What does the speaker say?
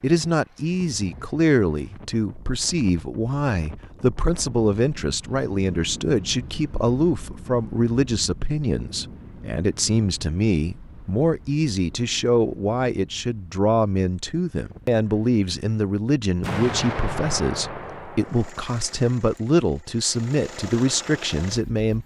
It is not easy clearly to perceive why the principle of interest, rightly understood, should keep aloof from religious opinions, and it seems to me more easy to show why it should draw men to them. Man believes in the religion which he professes. It will cost him but little to submit to the restrictions it may impose.